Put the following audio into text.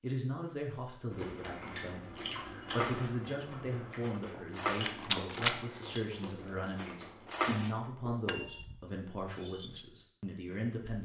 It is not of their hostility that I complain, but because the judgment they have formed of her is based upon the reckless assertions of her enemies, and not upon those of impartial witnesses, unity or independence.